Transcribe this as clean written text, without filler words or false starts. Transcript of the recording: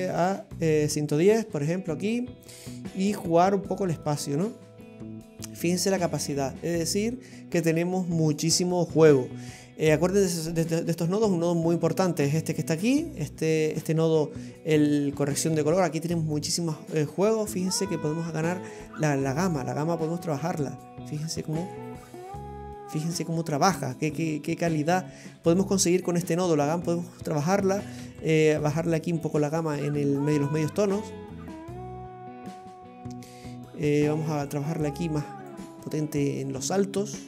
a 110, por ejemplo, aquí, y jugar un poco el espacio, ¿no? Fíjense la capacidad, es decir, que tenemos muchísimo juego. Acuérdense de estos nodos, un nodo muy importante es este que está aquí, este nodo, el corrección de color. Aquí tenemos muchísimos juegos. Fíjense que podemos ganar la gama podemos trabajarla. Fíjense cómo trabaja, qué calidad podemos conseguir con este nodo. La gama podemos trabajarla, bajarle aquí un poco la gama en los medios tonos. Vamos a trabajarla aquí más potente en los altos.